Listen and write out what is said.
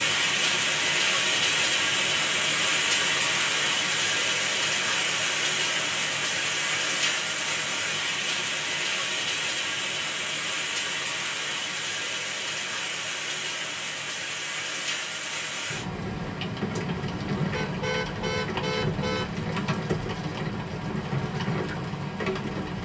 (no speech)